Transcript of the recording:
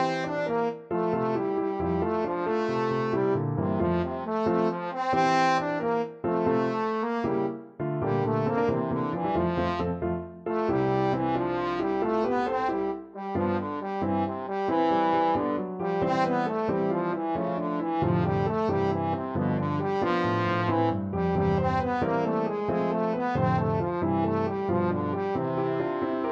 (no speech)